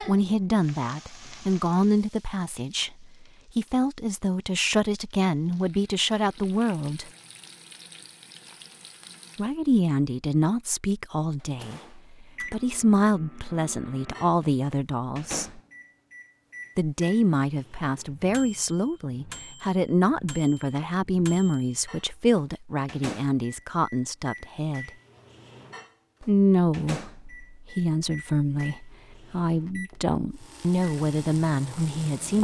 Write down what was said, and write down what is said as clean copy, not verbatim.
When he had done that and gone into the passage, he felt as though to shut it again would be to shut out the world. Raggedy Andy did not speak all day, but he smiled pleasantly to all the other dolls. The day might have passed very slowly had it not been for the happy memories which filled Raggedy Andy's cotton-stuffed head. "No," he answered firmly. "I don't know whether the man whom he had seen